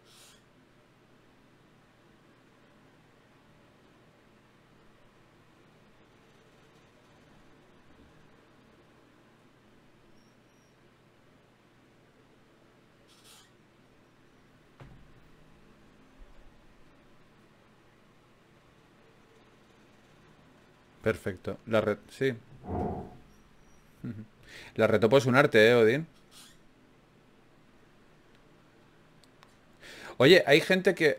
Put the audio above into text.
Perfecto. Sí. La retopo es un arte, Odín. Oye, hay gente que